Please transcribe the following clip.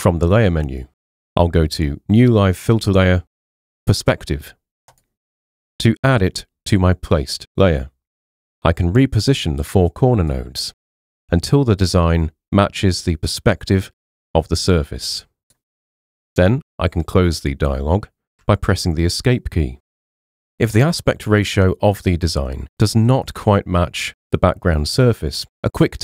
From the Layer menu, I'll go to New Live Filter Layer, Perspective, to add it to my placed layer. I can reposition the 4 corner nodes until the design matches the perspective of the surface. Then I can close the dialog by pressing the Escape key. If the aspect ratio of the design does not quite match the background surface, a quick